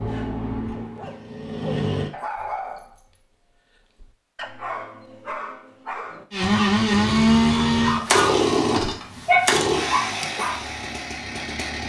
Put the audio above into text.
(no speech)